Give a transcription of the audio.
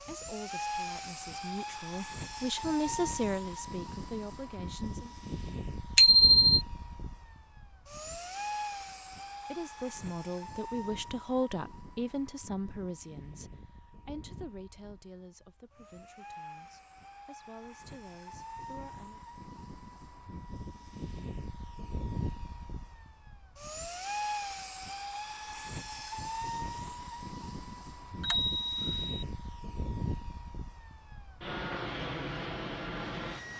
As all this politeness is mutual, we shall necessarily speak of the obligations of... It is this model that we wish to hold up even to some Parisians, and to the retail dealers of the provincial towns, as well as to those who are